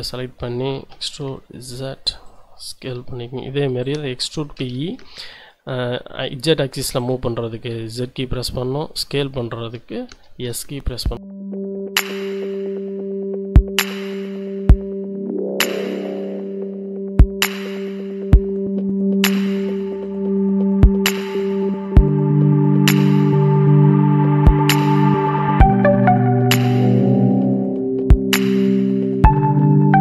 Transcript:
Select பண்ணி extrude Z scale பண்ணிக்கோங்க. இதே மாதிரி அதை எக்ஸ்ட்ரூட் PE Z ஆக்சிஸில் மூவ் பண்ணுறதுக்கு Z கீ ப்ரெஸ் பண்ணோம், ஸ்கேல் பண்ணுறதுக்கு S கீ ப்ரெஸ் பண்ணோம்.